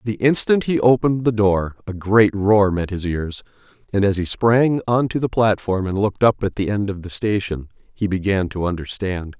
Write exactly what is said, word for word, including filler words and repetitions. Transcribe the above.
The instant he opened the door, a great roar met his ears, and as he sprang onto the platform and looked up at the end of the station, he began to understand.